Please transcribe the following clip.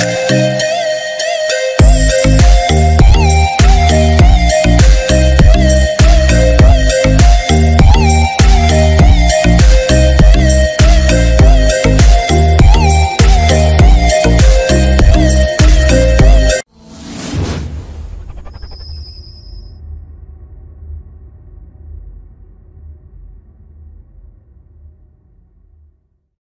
(no speech)